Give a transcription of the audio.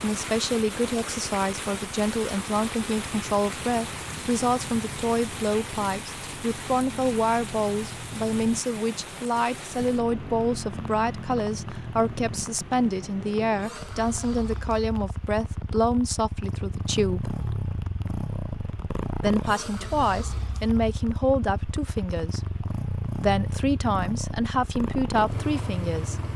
An especially good exercise for the gentle and long-continued control of breath results from the toy blowpipes with conical wire balls, by means of which light celluloid balls of bright colors are kept suspended in the air, dancing on the column of breath blown softly through the tube. Then pat him twice and make him hold up 2 fingers. Then 3 times and have him put up 3 fingers.